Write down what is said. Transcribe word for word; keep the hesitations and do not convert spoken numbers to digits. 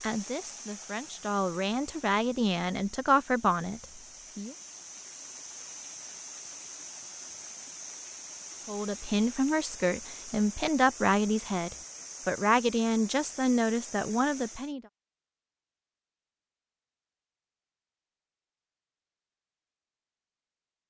At this, the French doll ran to Raggedy Ann and took off her bonnet. You pulled a pin from her skirt and pinned up Raggedy's head. But Raggedy Ann just then noticed that one of the penny dolls